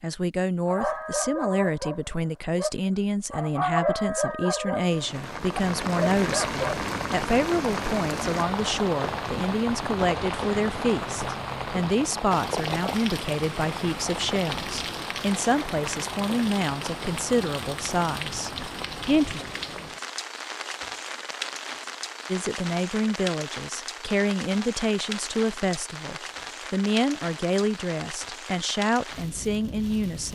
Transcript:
As we go north, the similarity between the coast Indians and the inhabitants of Eastern Asia becomes more noticeable. At favorable points along the shore, the Indians collected for their feasts, and these spots are now indicated by heaps of shells, in some places forming mounds of considerable size. Visit the neighboring villages, carrying invitations to a festival. The men are gaily dressed and shout and sing in unison.